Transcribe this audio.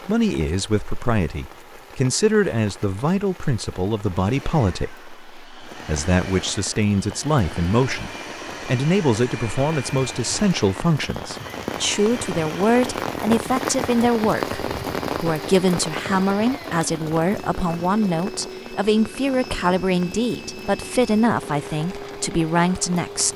Money is, with propriety, considered as the vital principle of the body politic, as that which sustains its life in motion, and enables it to perform its most essential functions. True to their word and effective in their work, who are given to hammering, as it were, upon one note, of inferior caliber indeed, but fit enough, I think, to be ranked next.